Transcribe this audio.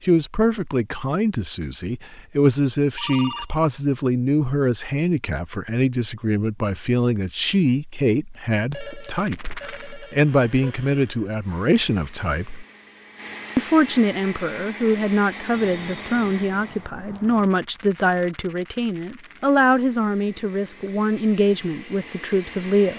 She was perfectly kind to Susie. It was as if she positively knew her as handicapped for any disagreement by feeling that she, Kate, had type, and by being committed to admiration of type. The fortunate emperor, who had not coveted the throne he occupied, nor much desired to retain it, allowed his army to risk one engagement with the troops of Leo.